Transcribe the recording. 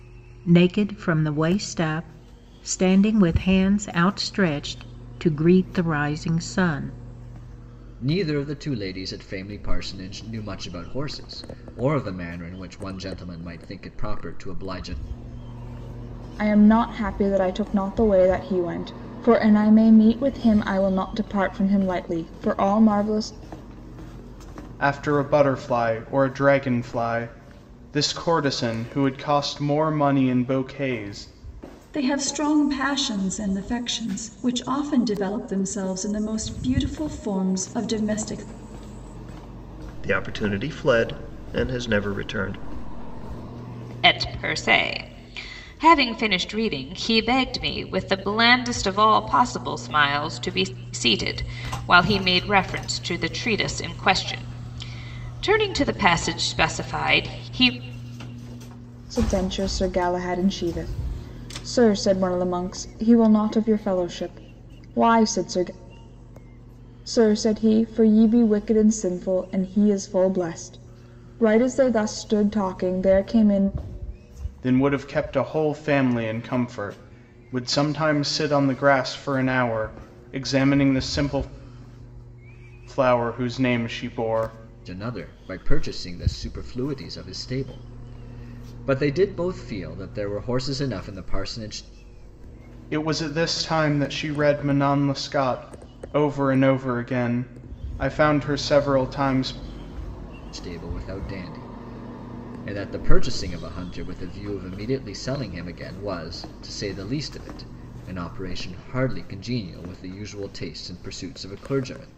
naked from the waist up, standing with hands outstretched to greet the rising sun. Neither of the two ladies at Framley Parsonage knew much about horses, or of the manner in which one gentleman might think it proper to oblige it. I am not happy that I took not the way that he went, for an I may meet with him I will not depart from him lightly, for all marvellous. After a butterfly or a dragonfly, this courtesan who would cost more money in bouquets. They have strong passions and affections, which often develop themselves in the most beautiful forms of domestic. The opportunity fled, and has never returned. Et per se. Having finished reading, he begged me, with the blandest of all possible smiles, to be seated, while he made reference to the treatise in question. Turning to the passage specified, he... Subdenture Sir Galahad enchieveth. Sir, said one of the monks, he will not of your fellowship. Why, said Sir, said he, for ye be wicked and sinful, and he is full blessed. Right as they thus stood talking, there came in... Then would have kept a whole family in comfort, would sometimes sit on the grass for an hour, examining the simple flower whose name she bore. Another, by purchasing the superfluities of his stable. But they did both feel that there were horses enough in the parsonage. It was at this time that she read Manon Lescaut over and over again. I found her several times stable without Dandy, and that the purchasing of a hunter with a view of immediately selling him again was, to say the least of it, an operation hardly congenial with the usual tastes and pursuits of a clergyman.